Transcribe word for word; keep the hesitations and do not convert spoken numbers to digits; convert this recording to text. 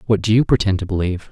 What do you pretend to believe?